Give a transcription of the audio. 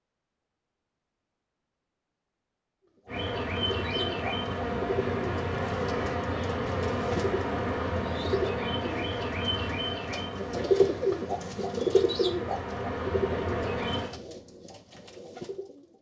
(no speech)